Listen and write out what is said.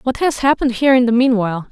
What has happened here in the meanwhile?